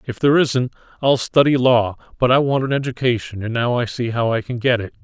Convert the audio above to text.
If there isn't, I'll study law, but I want an education, and now I see how I can get it.